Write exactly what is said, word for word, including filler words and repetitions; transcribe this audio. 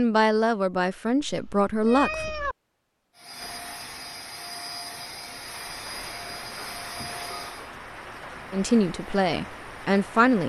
by love or by friendship brought her luck. Continue to play, and finally